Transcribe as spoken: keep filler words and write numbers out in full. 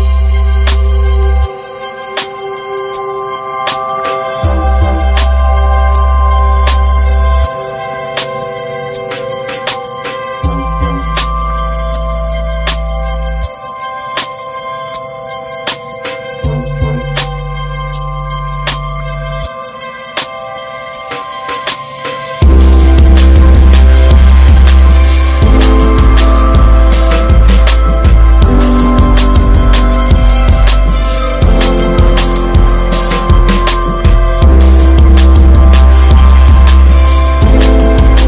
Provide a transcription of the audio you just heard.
(no speech)